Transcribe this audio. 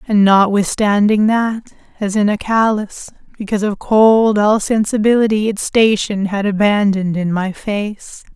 And notwithstanding that, as in a callous, because of cold all sensibility its station had abandoned in my face,